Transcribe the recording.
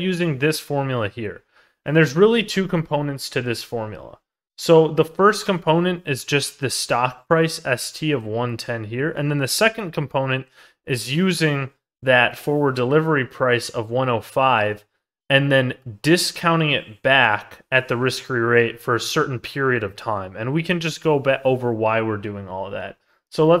using this formula here. And there's really two components to this formula. So the first component is just the stock price ST of 110 here. And then the second component is using that forward delivery price of 105 and then discounting it back at the risk-free rate for a certain period of time. And we can just go back over why we're doing all of that. So let's